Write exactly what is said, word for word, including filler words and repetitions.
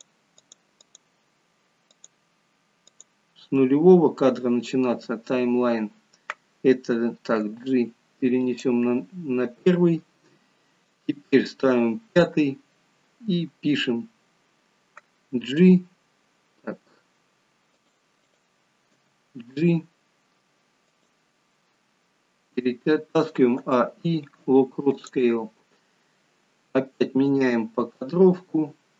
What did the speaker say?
С нулевого кадра начинаться таймлайн. Это так, G перенесем на, на первый. Теперь ставим пятый и пишем G. Так, G. Перетаскиваем А и Lock Root Scale. Опять меняем покадровку.